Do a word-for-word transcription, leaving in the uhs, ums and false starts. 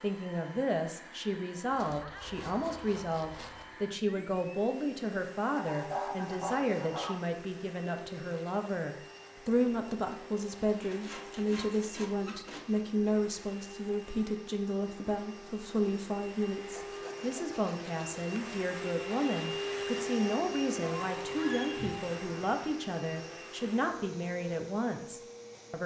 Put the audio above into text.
Thinking of this, she resolved, she almost resolved, that she would go boldly to her father and desire that she might be given up to her lover. The room at the back was his bedroom, and into this he went, making no response to the repeated jingle of the bell for fully five minutes. Missus Boncassen, dear good woman, could see no reason why two young people who loved each other should not be married at once.